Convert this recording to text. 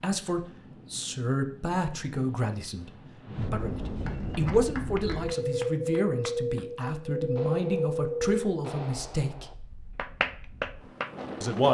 As for Sir Patrick O'Grandison, Baronet, it wasn't for the likes of his reverence to be after the minding of a trifle of a mistake. As it was.